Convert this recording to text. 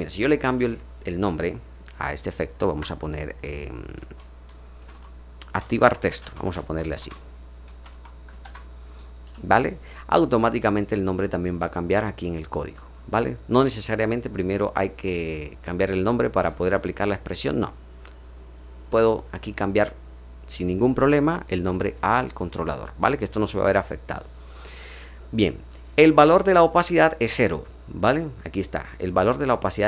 Mira, si yo le cambio el nombre a este efecto, vamos a poner activar texto, vamos a ponerle así, ¿vale? Automáticamente el nombre también va a cambiar aquí en el código, ¿vale? No necesariamente primero hay que cambiar el nombre para poder aplicar la expresión, no. Puedo aquí cambiar sin ningún problema el nombre al controlador, ¿vale? Que esto no se va a ver afectado. Bien, el valor de la opacidad es 0, ¿vale? Aquí está, el valor de la opacidad